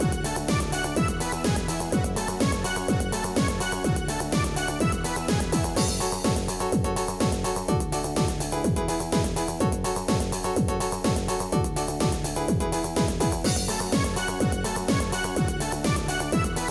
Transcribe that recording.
(no speech)